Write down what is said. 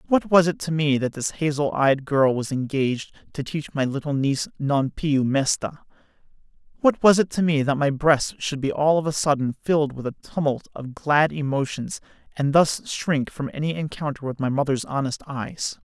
What was it to me that this hazel-eyed girl was engaged to teach my little niece non più mesta? What was it to me that my breast should be all of a sudden filled with a tumult of glad emotions, and thus shrink from any encounter with my mother's honest eyes?